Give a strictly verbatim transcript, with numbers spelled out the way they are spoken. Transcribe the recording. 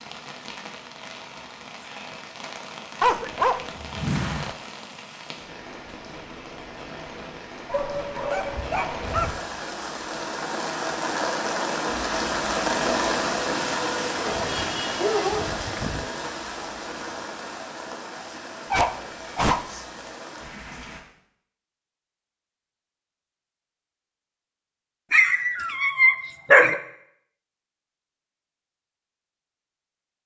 (no speech)